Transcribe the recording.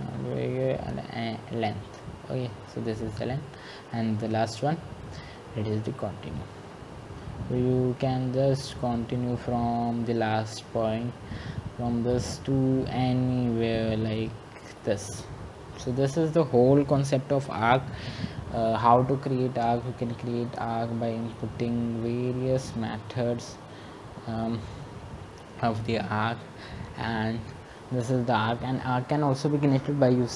length. Okay, so this is the length, and the last one, it is the continue. You can just continue from the last point, from this to anywhere like this. So this is the whole concept of arc. How to create arc. You can create arc by inputting various methods of the arc, and this is the arc. And arc can also be created by using